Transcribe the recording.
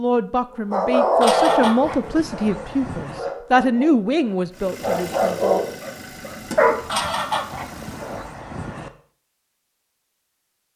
Lord Buckram bade for such a multiplicity of pupils that a new wing was built for his temple.